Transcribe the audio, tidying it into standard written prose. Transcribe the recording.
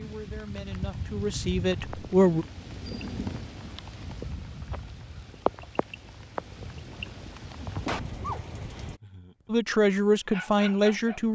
Were there men enough to receive it? The treasurers could find leisure to